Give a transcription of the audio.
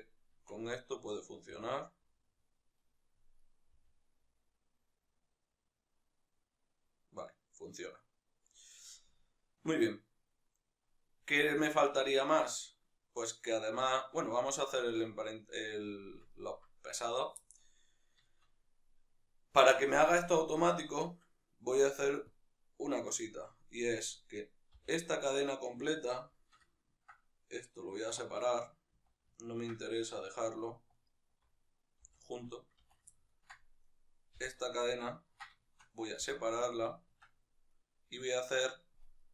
con esto puede funcionar. Vale, funciona. Muy bien. ¿Qué me faltaría más? Pues que además... Bueno, vamos a hacer lo pesado. Para que me haga esto automático, voy a hacer una cosita. Y es que esta cadena completa, esto lo voy a separar. No me interesa dejarlo junto. Esta cadena voy a separarla y voy a hacer